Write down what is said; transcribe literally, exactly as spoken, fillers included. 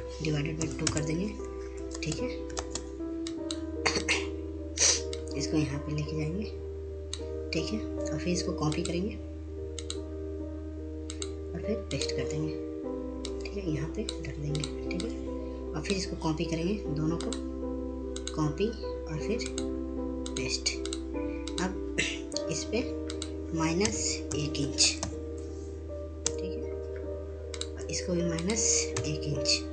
Divided by two कर देंगे, ठीक है। इसको यहाँ पे लेके जाएंगे, ठीक है, और फिर इसको कॉपी करेंगे और फिर पेस्ट कर देंगे, ठीक है, यहाँ पे रख देंगे, ठीक है। और फिर इसको कॉपी करेंगे, दोनों को कॉपी और फिर पेस्ट। अब इस पे माइनस एक इंच, ठीक है, और इसको भी माइनस एक इंच।